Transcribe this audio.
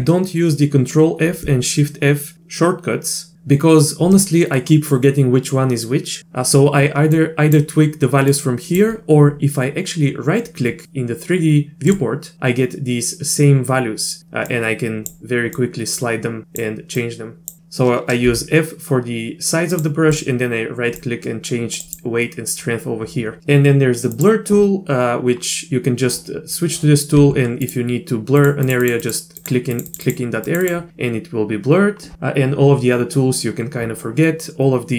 Don't use the Ctrl F and Shift F shortcuts, because honestly I keep forgetting which one is which. So I either tweak the values from here, or if I actually right click in the 3D viewport, I get these same values and I can very quickly slide them and change them. So I use F for the size of the brush, and then I right click and change weight and strength over here. And then there's the blur tool, which you can just switch to this tool, and if you need to blur an area, just click in that area and it will be blurred. And all of the other tools you can kind of forget. All of the